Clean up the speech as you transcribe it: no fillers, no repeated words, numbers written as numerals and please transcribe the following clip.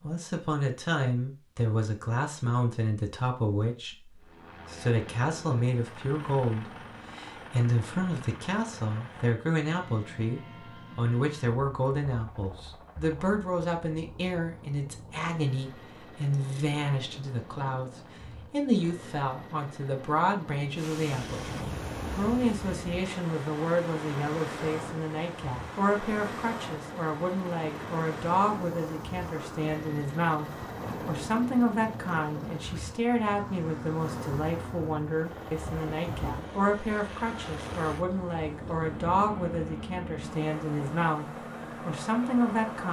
Once upon a time, there was a glass mountain at the top of which stood a castle made of pure gold, and in front of the castle there grew an apple tree on which there were golden apples. The bird rose up in the air in its agony and vanished into the clouds, and the youth fell onto the broad branches of the apple tree. Her only association with the word was a yellow face and a nightcap, or a pair of crutches, or a wooden leg, or a dog with a decanter stand in his mouth, or something of that kind, and she stared at me with the most delightful wonder. Face and a nightcap, or a pair of crutches, or a wooden leg, or a dog with a decanter stand in his mouth, or something of that kind.